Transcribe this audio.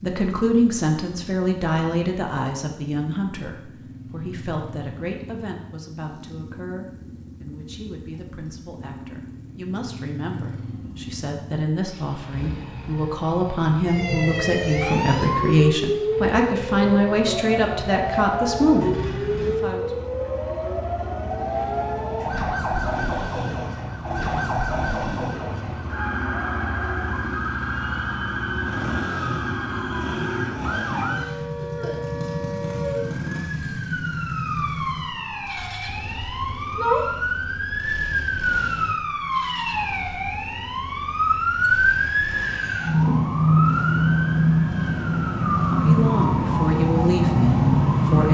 The concluding sentence fairly dilated the eyes of the young hunter, for he felt that a great event was about to occur in which he would be the principal actor. "You must remember," she said, "that in this offering you will call upon him who looks at you from every creation." "Why, I could find my way straight up to that cot this moment if I was...